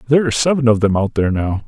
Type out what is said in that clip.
There are 7 of them out there now.